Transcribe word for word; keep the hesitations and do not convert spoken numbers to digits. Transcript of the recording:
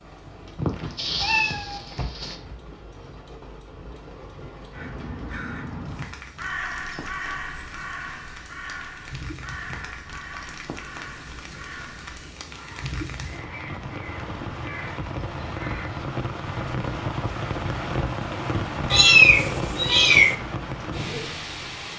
(no speech)